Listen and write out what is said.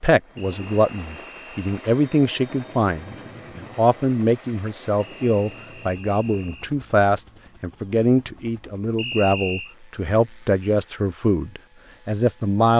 Peck was a glutton, eating everything she could find, and often making herself ill by gobbling too fast and forgetting to eat a little gravel to help digest her food, as if the mild